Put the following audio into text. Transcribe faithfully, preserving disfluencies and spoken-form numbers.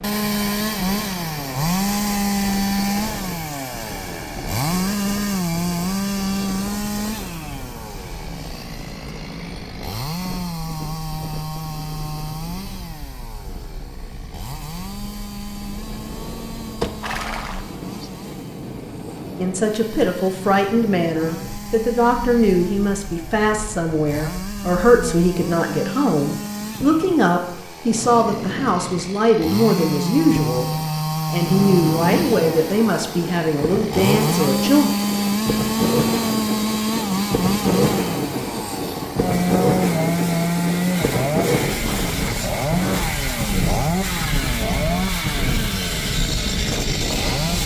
In such a pitiful, frightened manner that the doctor knew he must be fast somewhere or hurt so he could not get home. Looking up, he saw that the house was lighted more than was usual, and he knew right away that they must be having a little dance or a children.